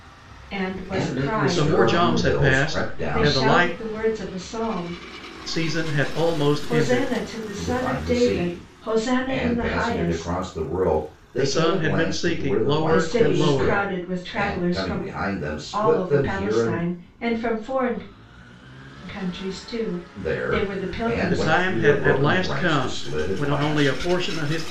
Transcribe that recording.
and was crying. So more jobs had passed, and the light the words of the psalm. Season had almost ended. Hosanna to the Son of David, Hosanna in the highest. Across the world, the sun had been sinking lower and lower. Crowded with travelers from all over Palestine and from foreign countries too. They were the pilgrims. The time had at last come when only a portion of his